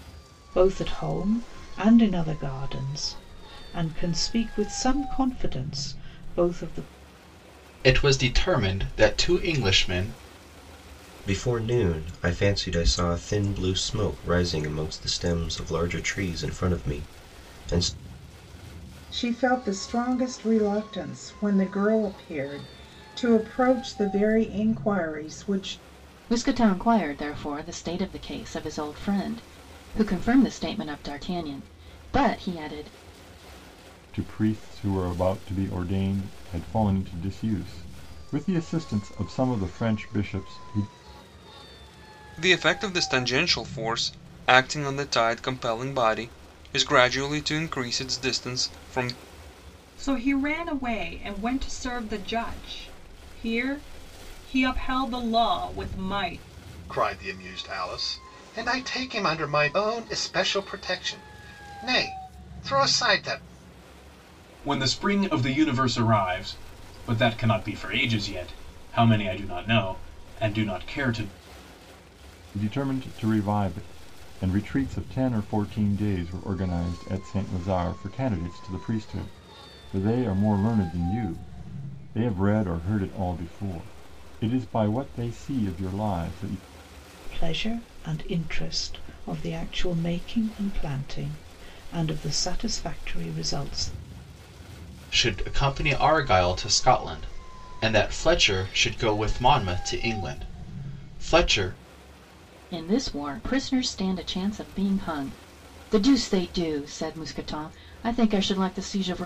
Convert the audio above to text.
both at home and in other gardens, and can speak with some confidence both of the... It was determined that 2 Englishmen... Before noon, I fancied I saw a thin blue smoke rising amongst the stems of larger trees in front of me, and... She felt the strongest reluctance when the girl appeared to approach the very inquiries which... Mousqueton inquired, therefore, the state of the case of his old friend, who confirmed the statement of D'Artagnan, but, he added, to priests who were about to be ordained had fallen into disuse. With the assistance of some of the French bishops, the effect of this tangential force, acting on the tide-compelling body, is gradually to increase its distance from... So he ran away and went to serve the judge. Here he upheld the law with might, cried the amused Alice, and I take him under my own especial protection. Nay, throw aside that... When the spring of the universe arrives, but that cannot be for ages yet, how many I do not know, and do not care to... Determined to revive it, and retreats of 10 or 14 days were organized at Saint-Lazare for candidates to the priesthood, for they are more learned than you. They have read or heard it all before. It is by what they see of your lives that you... Pleasure and interest of the actual making and planting, and of the satisfactory results... should accompany Argyle to Scotland, and that Fletcher should go with Monmouth to England. Fletcher... In this war, prisoners stand a chance of being hung. The deuce they do, said Mousqueton. I think I should like the siege of